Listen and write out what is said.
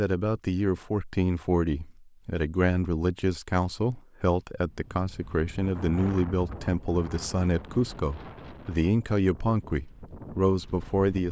At about the year 1440, at a grand religious council held at the consecration of the newly built Temple of the Sun at Cusco, the Inca Yupanqui rose before the